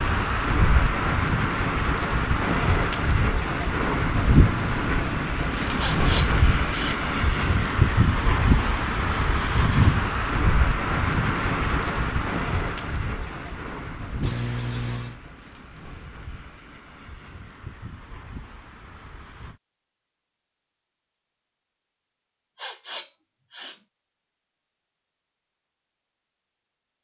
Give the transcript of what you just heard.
(no speech)